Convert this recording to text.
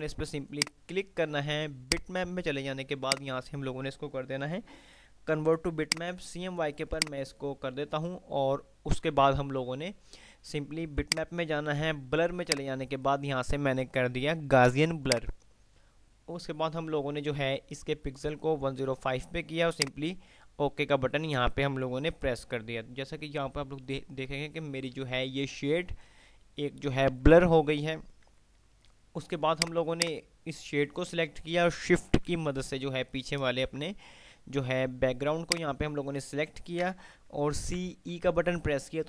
इस पर simply click करना है। बिटमैप में चले जाने के बाद यहाँ से हम लोगों ने इसको कर देना है कन्वर्ट टू बिटमैप। CMYK पर मैं इसको कर देता हूँ और उसके बाद हम लोगों ने सिंपली बिटमैप में जाना है। ब्लर में चले जाने के बाद यहाँ से मैंने कर दिया गाजियन ब्लर। उसके बाद हम लोगों ने जो है इसके पिक्सल को 105 पे किया और सिंपली ओके का बटन यहाँ पे हम लोगों ने प्रेस कर दिया। जैसा कि यहाँ पर आप लोग देखेंगे कि मेरी जो है ये शेड एक जो है ब्लर हो गई है। उसके बाद हम लोगों ने इस शेड को सिलेक्ट किया और शिफ्ट की मदद से जो है पीछे वाले अपने जो है बैकग्राउंड को यहाँ पे हम लोगों ने सिलेक्ट किया और CE का बटन प्रेस किया